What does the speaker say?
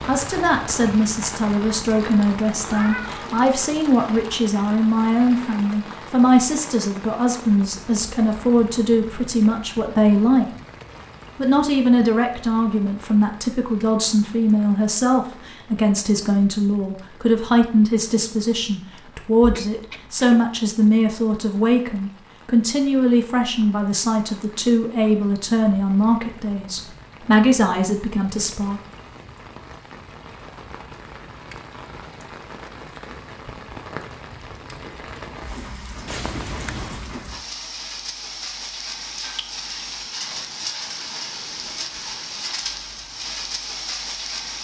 "As to that," said Mrs. Tulliver, stroking her dress down, "I've seen what riches are in my own family, for my sisters have got husbands as can afford to do pretty much what they like." But not even a direct argument from that typical Dodgson female herself against his going to law could have heightened his disposition towards it so much as the mere thought of Wakem, continually freshened by the sight of the too able attorney on market days. Maggie's eyes had begun to sparkle.